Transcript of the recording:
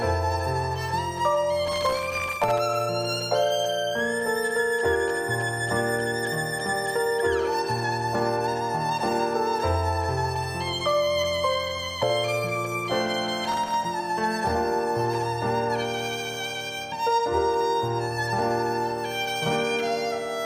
(no speech)